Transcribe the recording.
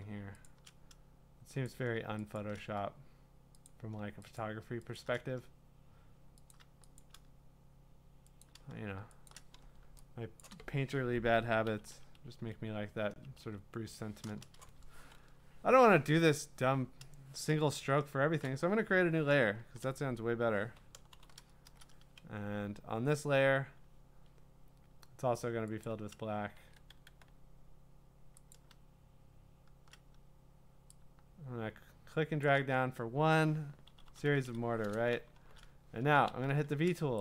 here. It seems very un-Photoshop from like a photography perspective. You know, my painterly bad habits just make me like that sort of Bruce sentiment. I don't want to do this dumb single stroke for everything, so I'm going to create a new layer because that sounds way better. And on this layer, it's also going to be filled with black. I'm going to click and drag down for one series of mortar, right? And now I'm going to hit the V tool.